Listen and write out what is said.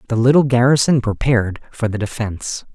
the little garrison prepared for the defense.